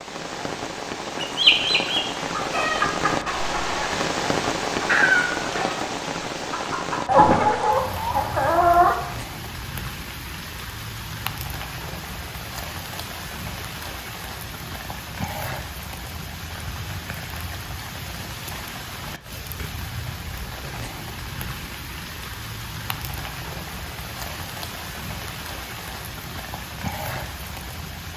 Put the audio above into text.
(no speech)